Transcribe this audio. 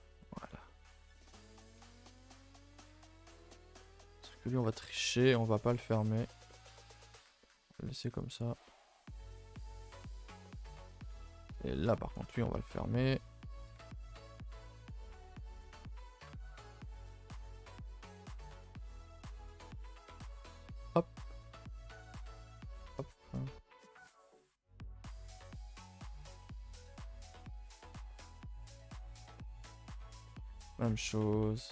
Voilà. Parce que lui on va tricher, on va pas le fermer. On va le laisser comme ça. Et là par contre lui on va le fermer. Hop. Hop. Même chose.